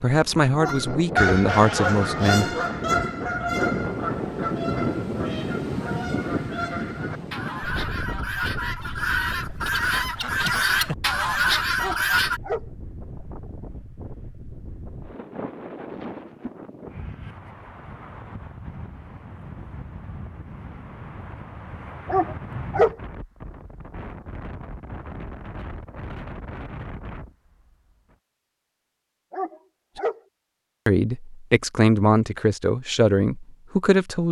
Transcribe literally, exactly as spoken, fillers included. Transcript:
Perhaps my heart was weaker than the hearts of most men. Exclaimed Monte Cristo, shuddering. Who could have told